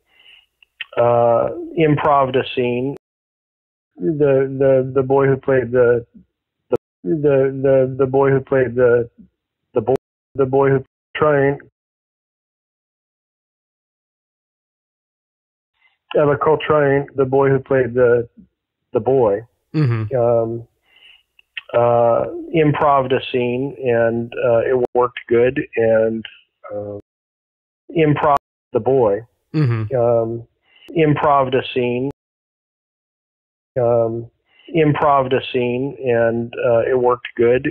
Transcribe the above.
improv'd a scene. The boy who played the boy who trying Ella Coltrane, the boy who played the boy, improv'd a scene, and it worked good, and improv'd the boy, improv'd a scene, and it worked good.